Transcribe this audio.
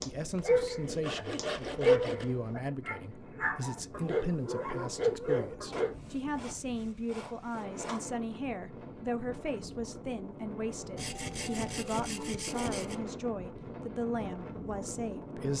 The essence of sensation, according to the view I'm advocating, is its independence of past experience. She had the same beautiful eyes and sunny hair, though her face was thin and wasted. He had forgotten through sorrow and his joy that the lamb was saved. Is